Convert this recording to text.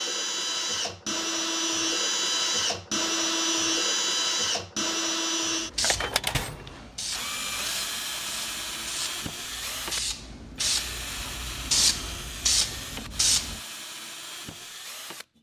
(no speech)